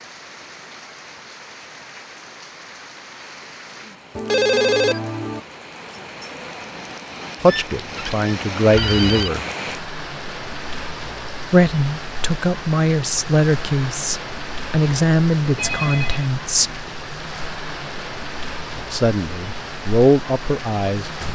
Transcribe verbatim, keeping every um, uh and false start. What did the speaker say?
Hotchkiss trying to drag her mirror. Breton took up Meyer's letter case and examined its contents. Suddenly, rolled up her eyes